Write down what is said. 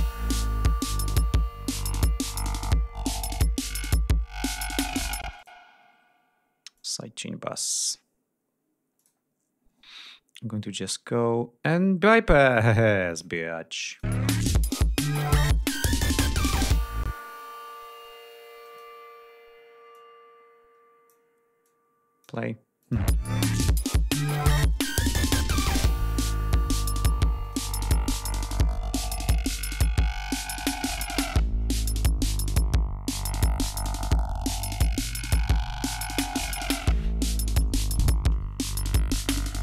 Sidechain bus. I'm going to just go and bypass, bitch. Play.